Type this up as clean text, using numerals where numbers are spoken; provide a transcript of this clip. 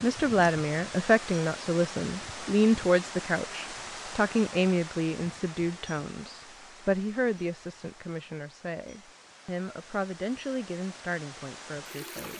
Mr. Vladimir, affecting not to listen, leaned towards the couch, talking amiably in subdued tones, but he heard the Assistant Commissioner say, "Him a providentially given starting point for a crusade."